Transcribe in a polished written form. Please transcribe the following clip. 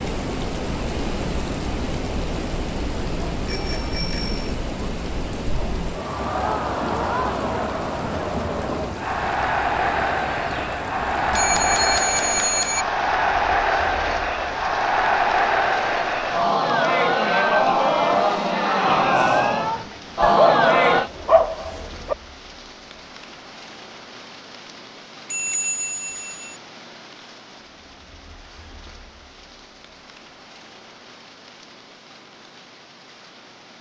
(no speech)